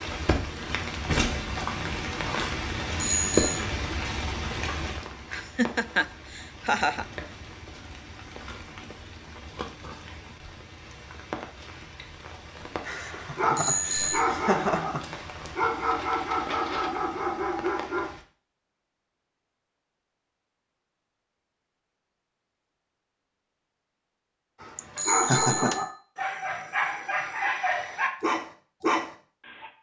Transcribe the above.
(no speech)